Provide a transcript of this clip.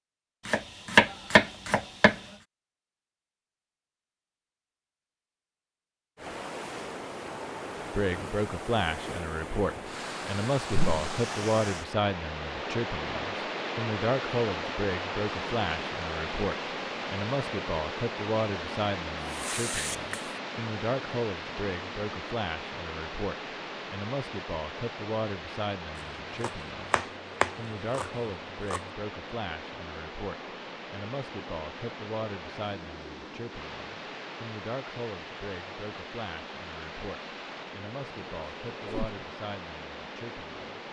Brig broke a flash and a report, and a musket ball cut the water beside them with a chirping noise. From the dark hull of the brig broke a flash and a report, and a musket ball cut the water beside them with a chirping noise. From the dark hull of the brig broke a flash and a report, and a musket ball cut the water beside them with a chirping noise. From the dark hull of the brig broke a flash and a report, and a musket ball cut the water beside them with a chirping noise. From the dark hull of the brig broke a flash and a report, and a musket ball cut the water beside them with a chirping noise.